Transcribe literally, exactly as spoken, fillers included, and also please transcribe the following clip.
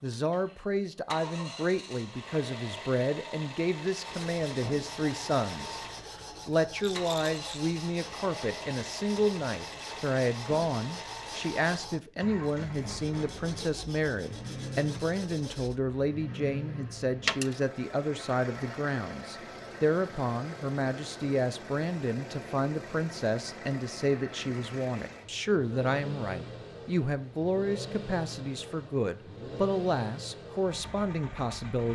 The Tsar praised Ivan greatly because of his bread and gave this command to his three sons. "Let your wives weave me a carpet in a single night." After I had gone, she asked if anyone had seen the Princess Mary, and Brandon told her Lady Jane had said she was at the other side of the grounds. Thereupon, Her Majesty asked Brandon to find the princess and to say that she was wanted. "Sure that I am right. You have glorious capacities for good, but alas, corresponding possibilities